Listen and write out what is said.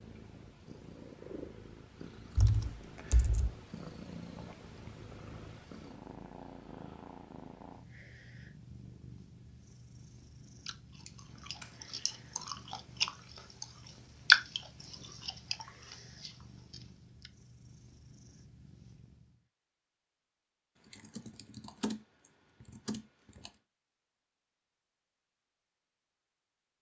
(no speech)